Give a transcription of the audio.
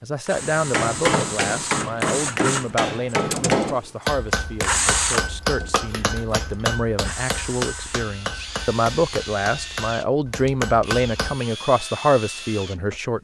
As I sat down to my book at last, my old dream about Lena coming across the harvest field in her short skirt seemed to me like the memory of an actual experience. To my book at last, my old dream about Lena coming across the harvest field in her short